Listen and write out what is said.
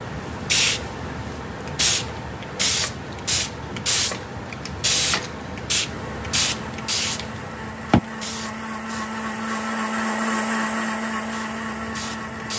(no speech)